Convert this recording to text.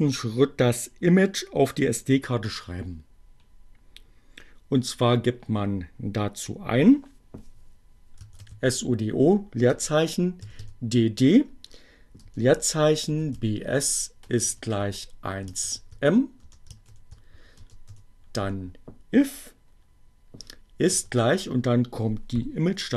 ersten Schritt das Image auf die SD-Karte schreiben. Und zwar gibt man dazu ein SUDO Leerzeichen DD Leerzeichen BS ist gleich 1M. Dann if ist gleich und dann kommt die Image